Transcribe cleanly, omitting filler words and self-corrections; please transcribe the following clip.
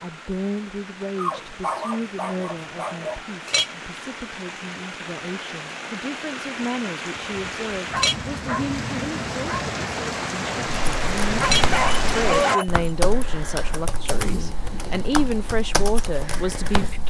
I burned with rage to pursue the murder of my peace and precipitate him into the ocean. The difference of manners which he observed was for him to inexhaustible. When they indulged in such luxuries, and even fresh water was to be procured